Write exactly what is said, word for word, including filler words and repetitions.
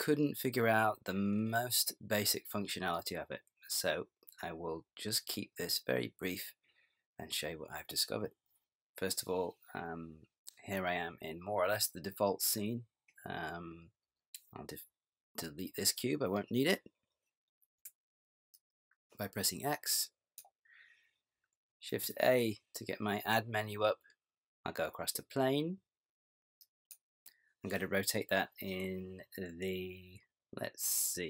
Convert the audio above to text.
couldn't figure out the most basic functionality of it, so I will just keep this very brief and show you what I've discovered. First of all, um, here I am in more or less the default scene. Um, I'll delete this cube, I won't need it, by pressing X. Shift A to get my add menu up. I'll go across to plane. I'm going to rotate that in the, let's see,